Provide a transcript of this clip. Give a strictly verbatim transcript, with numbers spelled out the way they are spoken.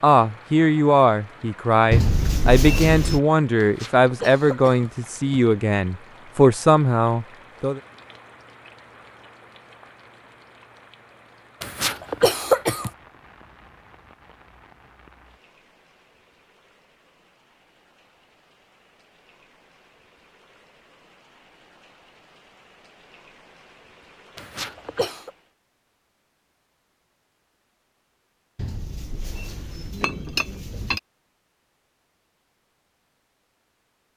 "Ah, here you are," he cried. I began to wonder if I was ever going to see you again, for somehow, though